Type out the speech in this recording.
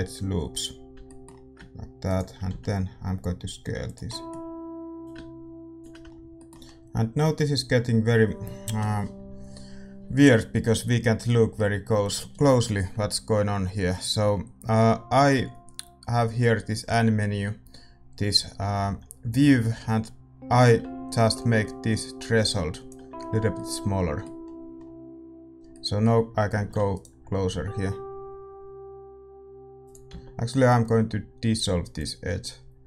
loops like that, and then I'm going to scale this. And now this is getting very weird because we can't look very closely what's going on here. So I have here this N menu, this view, and I just make this threshold a little bit smaller. So now I can go closer here. Actually, I'm going to dissolve this edge